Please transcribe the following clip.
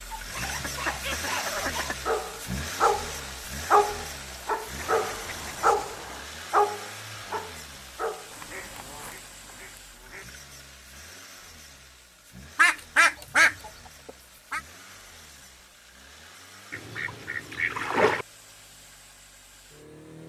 (no speech)